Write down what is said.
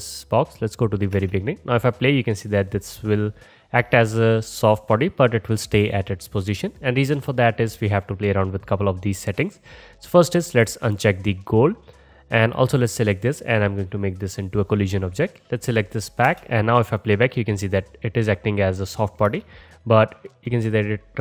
box. Let's go to the very beginning. Now if I play, you can see that this will act as a soft body, but it will stay at its position. And reason for that is we have to play around with a couple of these settings. So first is let's uncheck the gold, and also let's select this, and I'm going to make this into a collision object. Let's select this back, and now if I play back, you can see that it is acting as a soft body, but you can see that it